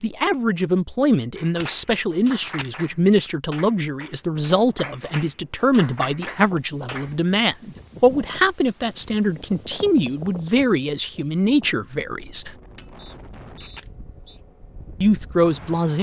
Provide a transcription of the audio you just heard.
The average of employment in those special industries which minister to luxury is the result of and is determined by the average level of demand. What would happen if that standard continued would vary as human nature varies. Youth grows blasé.